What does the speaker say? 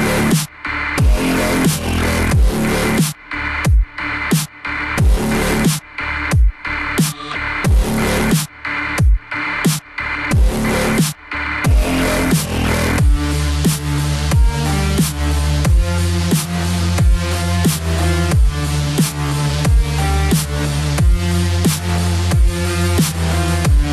(no speech)